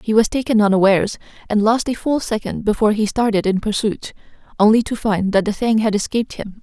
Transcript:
He was taken unawares and lost a full second before he started in pursuit, only to find that the thing had escaped him.